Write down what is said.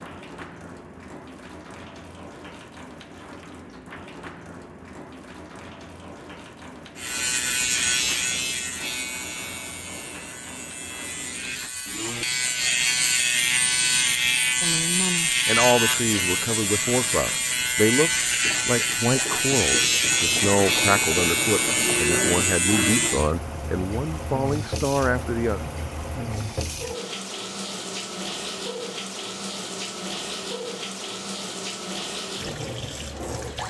And all the trees were covered with hoarfrost. They looked like white corals. The snow crackled underfoot, and everyone had new boots on, and one falling star after the other.